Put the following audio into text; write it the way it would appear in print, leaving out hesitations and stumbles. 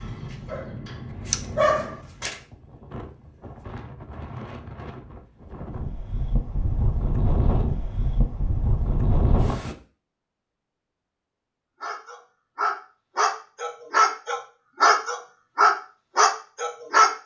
(no speech)